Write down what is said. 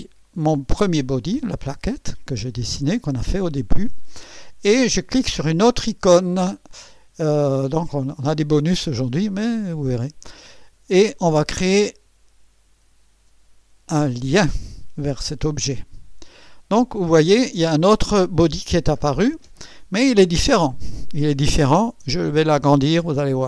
mon premier body, la plaquette que j'ai dessinée, qu'on a fait au début, et je clique sur une autre icône. Donc on a des bonus aujourd'hui, mais vous verrez. Et on va créer un lien vers cet objet. Donc vous voyez, il y a un autre body qui est apparu, mais il est différent. Il est différent, je vais l'agrandir, vous allez voir.